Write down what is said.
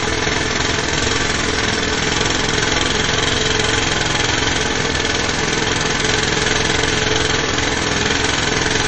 (no speech)